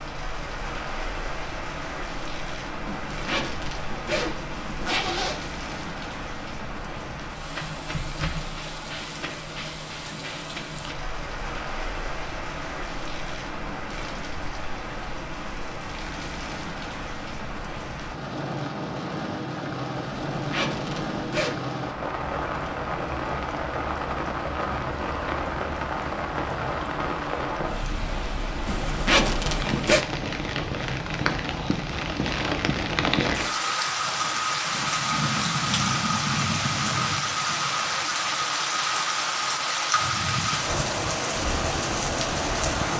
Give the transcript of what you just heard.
(no speech)